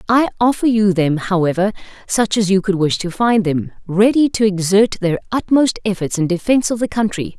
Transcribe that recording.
I offer you them, however, such as you could wish to find them, ready to exert their utmost efforts in defense of the country,